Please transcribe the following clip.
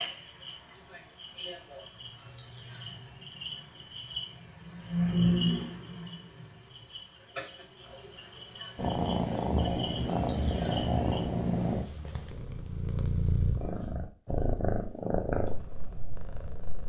(no speech)